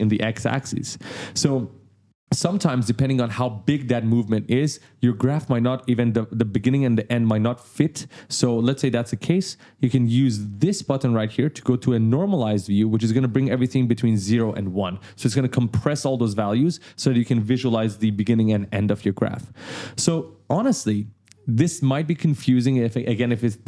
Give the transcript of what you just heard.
in the x-axis. So sometimes, depending on how big that movement is, your graph might not even, the beginning and the end might not fit. So let's say that's the case. You can use this button right here to go to a normalized view, which is going to bring everything between 0 and 1. So it's going to compress all those values so that you can visualize the beginning and end of your graph. So honestly, this might be confusing if it's